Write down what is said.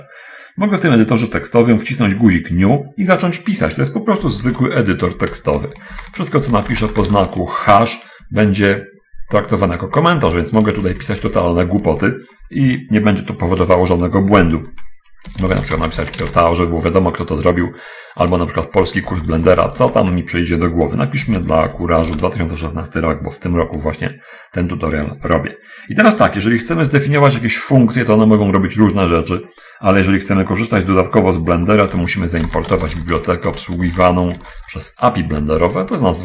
Mogę w tym edytorze tekstowym wcisnąć guzik New i zacząć pisać. To jest po prostu zwykły edytor tekstowy. Wszystko, co napiszę po znaku hash, będzie traktowane jako komentarz, więc mogę tutaj pisać totalne głupoty i nie będzie to powodowało żadnego błędu. Mogę na przykład napisać Piotr, żeby było wiadomo, kto to zrobił, albo na przykład polski kurs Blendera, co tam mi przyjdzie do głowy. Napiszmy dla Kurażu 2016 rok, bo w tym roku właśnie ten tutorial robię. I teraz tak, jeżeli chcemy zdefiniować jakieś funkcje, to one mogą robić różne rzeczy, ale jeżeli chcemy korzystać dodatkowo z Blendera, to musimy zaimportować bibliotekę obsługiwaną przez API blenderowe, to jest